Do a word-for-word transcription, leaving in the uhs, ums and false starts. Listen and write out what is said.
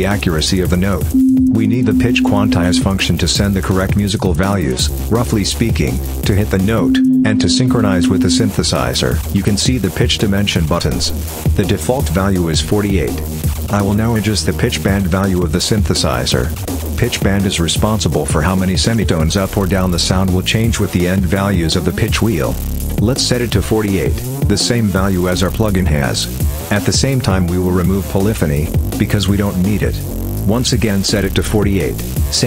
the accuracy of the note. We need the pitch quantize function to send the correct musical values, roughly speaking, to hit the note, and to synchronize with the synthesizer. You can see the pitch dimension buttons. The default value is forty-eight. I will now adjust the pitch band value of the synthesizer. Pitch band is responsible for how many semitones up or down the sound will change with the end values of the pitch wheel. Let's set it to forty-eight, the same value as our plugin has. At the same time we will remove polyphony, because we don't need it. Once again set it to forty-eight.